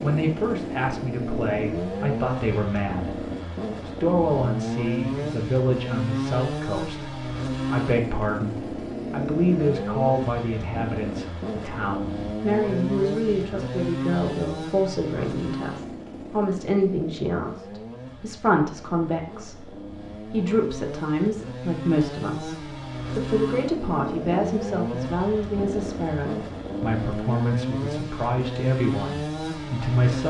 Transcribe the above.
When they first asked me to play, I thought they were mad. Storwell-on-Sea is a village on the south coast. I beg pardon. I believe it is called by the inhabitants town. Marion, who was really a trustworthy girl, though repulsive during the test, promised anything she asked. His front is convex. He droops at times, like most of us, but for the greater part he bears himself as valiantly as a sparrow. My performance was a surprise to everyone, and to myself.